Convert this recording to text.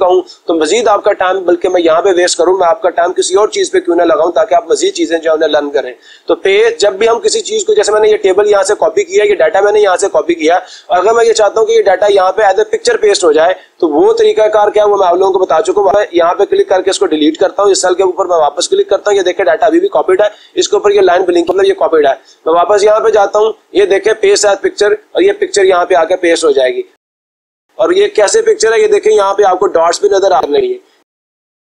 सकता हूँ, तो मजीद आपका टाइम बल्कि मैं यहाँ पे वेस्ट करूँ, मैं आपका टाइम किसी और चीज़ पे क्यों ना लगाऊं ताकि आप मजीद चीज़ें जो है लर्न करें। तो फिर जब भी हम किसी चीज़ को, जैसे मैंने ये टेबल यहाँ से कॉपी किया, ये डाटा मैंने यहाँ से कॉपी किया, अगर मैं ये चाहता हूँ कि ये डाटा यहाँ पे एज ए पिक्चर पेस्ट हो जाए, तो वो तरीकाकार क्या वो मैं आप लोगों को बता चुका हूँ। मैं यहाँ पे क्लिक करके इसको डिलीट करता हूँ, इस सेल के ऊपर मैं वापस क्लिक करता हूँ, ये देखें डाटा अभी भी कॉपीड है, इसके ऊपर ये लाइन ब्लिंक मतलब ये कॉपीड है। मैं वापस यहाँ पे जाता हूँ, ये देखें पेस्ट एज पिक्चर, और ये पिक्चर यहाँ पे आके पेस्ट हो जाएगी। और ये कैसे पिक्चर है, ये देखें यहाँ पे आपको डॉट्स भी नजर आ रही है।